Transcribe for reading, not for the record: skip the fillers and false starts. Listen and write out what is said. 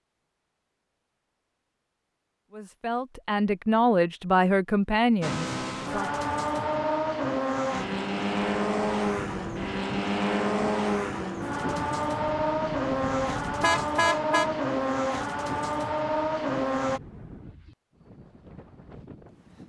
was felt and acknowledged by her companions.